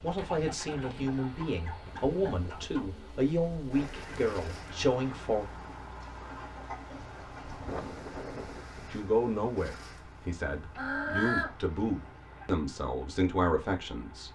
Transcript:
What if I had seen a human being? A woman, too. A young, weak girl, showing for... You go nowhere, he said. You taboo themselves into our affections.